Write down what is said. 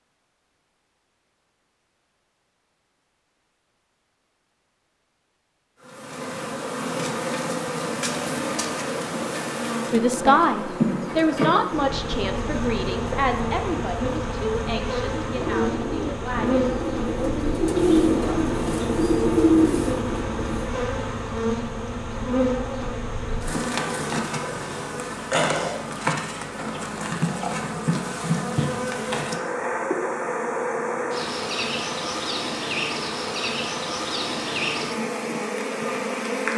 For the sky. There was not much chance for greetings, as everybody was too anxious to get out of the wagon.